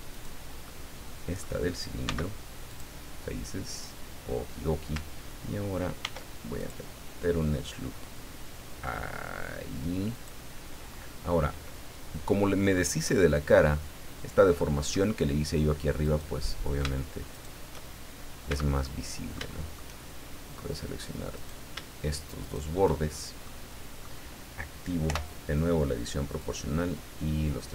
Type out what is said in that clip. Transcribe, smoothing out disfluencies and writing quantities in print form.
esta del cilindro, faces, okidoki. Y ahora voy a meter un edge loop ahí. Ahora, como me deshice de la cara, esta deformación que le hice yo aquí arriba, pues obviamente es más visible, ¿no? Voy a seleccionar estos dos bordes, activo de nuevo la edición proporcional y los